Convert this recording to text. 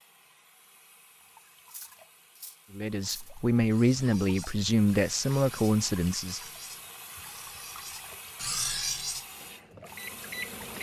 Readers, we may reasonably presume that similar coincidences